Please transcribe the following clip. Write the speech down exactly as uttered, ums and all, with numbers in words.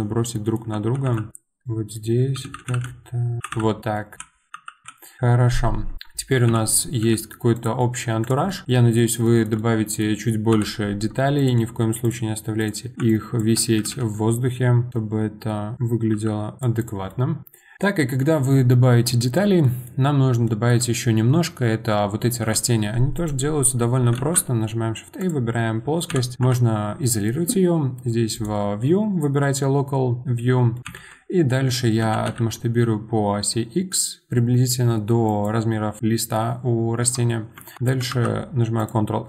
бросить друг на друга. Вот здесь как-то. Вот так. Хорошо. Теперь у нас есть какой-то общий антураж. Я надеюсь, вы добавите чуть больше деталей. Ни в коем случае не оставляйте их висеть в воздухе, чтобы это выглядело адекватно. Так, и когда вы добавите деталей, нам нужно добавить еще немножко. Это вот эти растения. Они тоже делаются довольно просто. Нажимаем Shift-A, выбираем плоскость. Можно изолировать ее. Здесь в View выбирайте Local View. И дальше я отмасштабирую по оси X приблизительно до размеров листа у растения. Дальше нажимаю контрол